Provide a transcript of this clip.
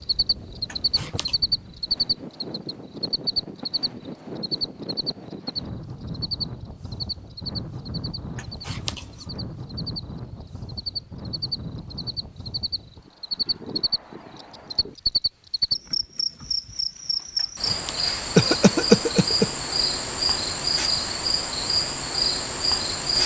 (no speech)